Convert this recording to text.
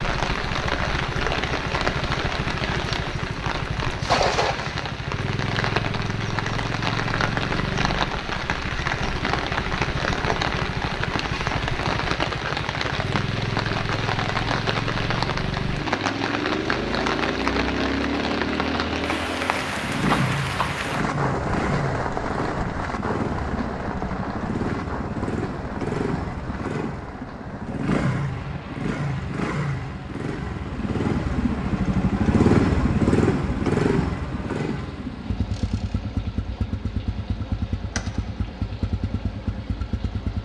(no speech)